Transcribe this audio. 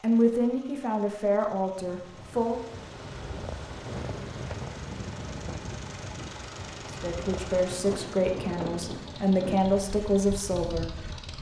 and within he found a fair altar, full which bears 6 great candles, and the candlestick was of silver.